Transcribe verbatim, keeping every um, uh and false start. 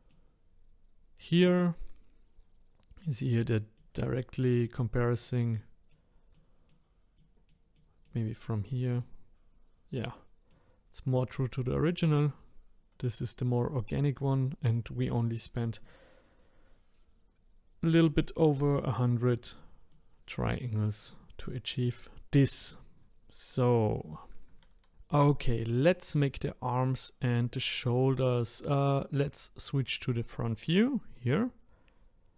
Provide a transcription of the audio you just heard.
here. You see here that directly comparing, maybe from here. Yeah, it's more true to the original. This is the more organic one, and we only spent a little bit over a hundred triangles to achieve this. So, okay, let's make the arms and the shoulders. Uh, let's switch to the front view here.